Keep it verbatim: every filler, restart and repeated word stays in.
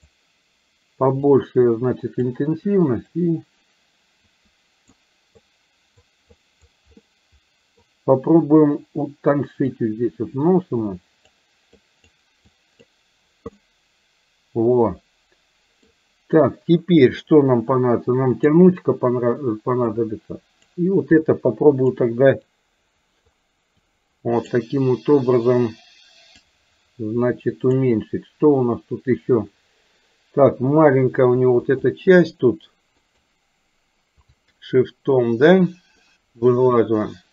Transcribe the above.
побольше, значит, интенсивность и попробуем утоншить здесь вот носом. Вот. Так, теперь что нам понадобится? Нам тянучка понадобится. И вот это попробую тогда вот таким вот образом, значит, уменьшить. Что у нас тут еще? Так, маленькая у него вот эта часть тут. Шифтом, да? Выглаживаем.